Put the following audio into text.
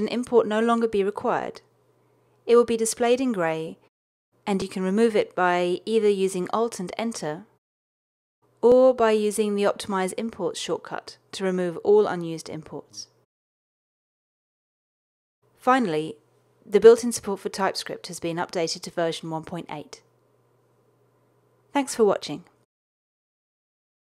an import no longer be required. It will be displayed in grey, and you can remove it by either using Alt and Enter, or by using the Optimize Imports shortcut to remove all unused imports. Finally, the built-in support for TypeScript has been updated to version 1.8. Thanks for watching.